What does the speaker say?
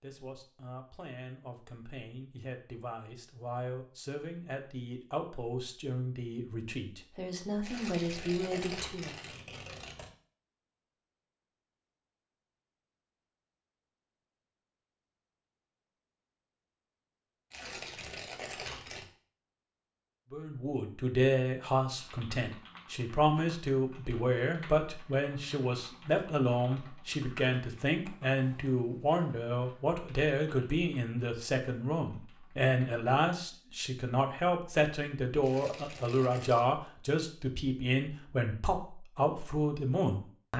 This was a plan of campaign he had devised while serving at the outpost during the retreat. There's nothing but his related to it. Burn wood to their heart's content. She promised to beware, but when she was left alone, she began to think and to wonder what there could be in the second room. And at last she could not help setting the door a little ajar just to peep in, when pop! Out flew the moon.